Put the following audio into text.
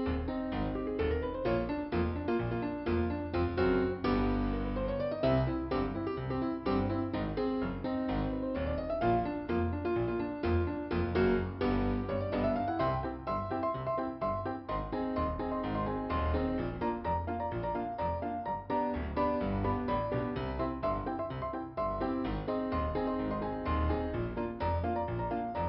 (no speech)